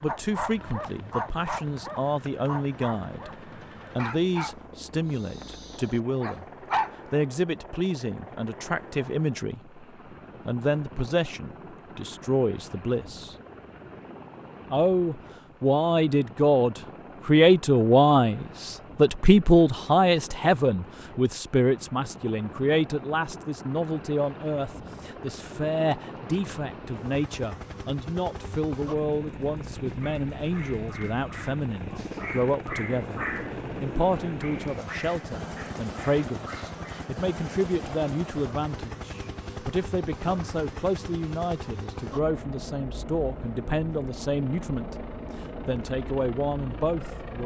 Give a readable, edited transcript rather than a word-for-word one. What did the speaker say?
But too frequently the passions are the only guide, and these stimulate to bewilder. They exhibit pleasing and attractive imagery, and then the possession destroys the bliss. Oh, why did God, Creator wise, that peopled highest heaven with spirits masculine, create at last this novelty on earth, this fair defect of nature, and not fill the world at once with men and angels without feminines, grow up together, imparting to each other shelter and fragrance? It may contribute to their mutual advantage, but if they become so closely united as to grow from the same stalk and depend on the same nutriment, then take away one and both will